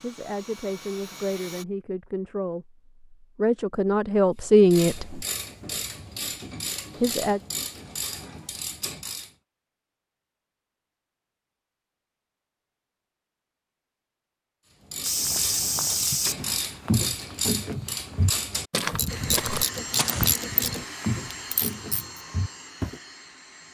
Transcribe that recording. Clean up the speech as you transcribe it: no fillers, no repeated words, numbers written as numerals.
His agitation was greater than he could control. Rachel could not help seeing it.